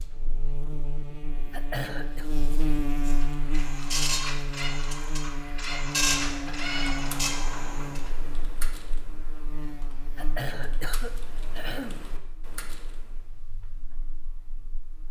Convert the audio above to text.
(no speech)